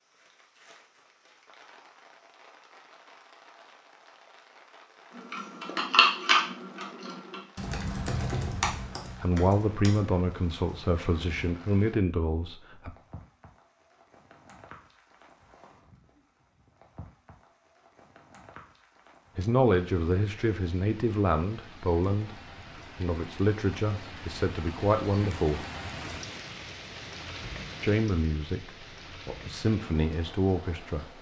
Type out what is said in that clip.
And while the prima donna consults her physician only at intervals, his knowledge of the history of his native land, Poland, and of its literature is said to be quite wonderful. Chamber music, what the symphony is to orchestra.